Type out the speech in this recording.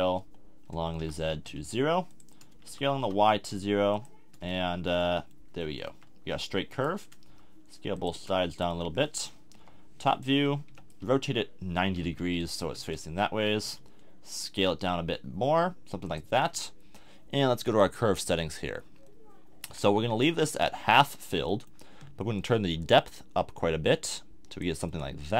scale along the Z to 0, scaling the Y to 0, and there we go. We got a straight curve. Scale both sides down a little bit. Top view, rotate it 90 degrees so it's facing that ways. Scale it down a bit more, something like that. And let's go to our curve settings here. So we're going to leave this at half filled, but we're going to turn the depth up quite a bit till we get something like that.